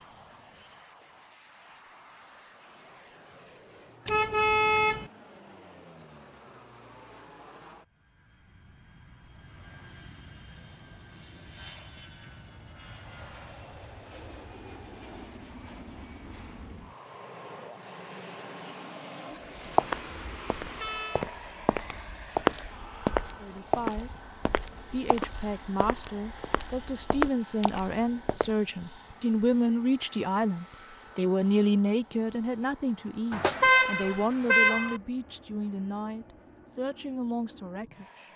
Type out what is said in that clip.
BHP Master Dr. Stevenson RN surgeon. 15 women reached the island. They were nearly naked and had nothing to eat, and they wandered along the beach during the night, searching amongst the wreckage.